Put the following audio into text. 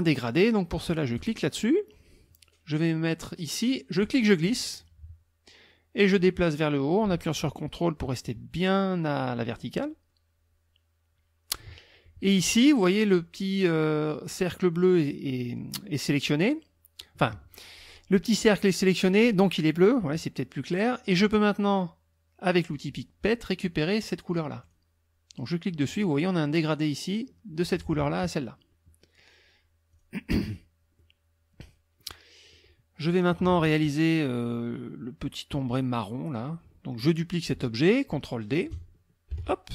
dégradé. Donc pour cela, je clique là-dessus. Je vais me mettre ici, je clique, je glisse. Et je déplace vers le haut en appuyant sur CTRL pour rester bien à la verticale. Et ici, vous voyez, le petit cercle bleu est sélectionné. Enfin, le petit cercle est sélectionné, donc il est bleu. Ouais, c'est peut-être plus clair. Et je peux maintenant, avec l'outil PicPet, récupérer cette couleur-là. Donc je clique dessus, vous voyez, on a un dégradé ici de cette couleur-là à celle-là. Je vais maintenant réaliser le petit ombré marron là. Donc je duplique cet objet, CTRL D, hop,